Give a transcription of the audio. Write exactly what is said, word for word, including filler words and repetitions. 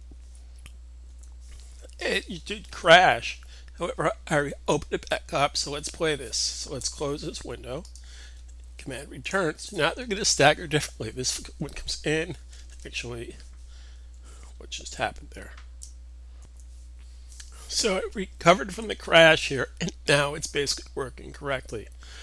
It did crash. However, I opened it back up, so let's play this. So let's close this window. Command returns. Now they're going to stagger differently. This one comes in. Actually, what just happened there? So it recovered from the crash here, and now it's basically working correctly.